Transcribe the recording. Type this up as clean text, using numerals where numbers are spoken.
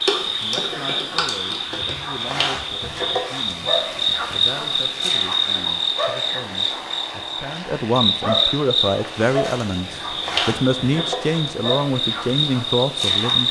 Electronic always will every language of meaning. The very subsidiaries meaning of its own. Expand at once and purify its very elements, which must needs change along with the changing thoughts of living